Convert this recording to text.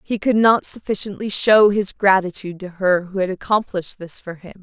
He could not sufficiently show his gratitude to her who had accomplished this for him.